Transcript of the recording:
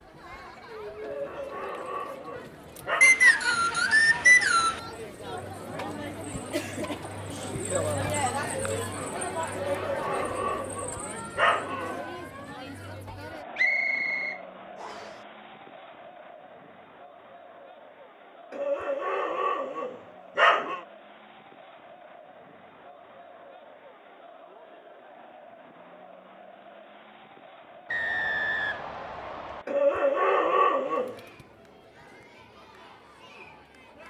(no speech)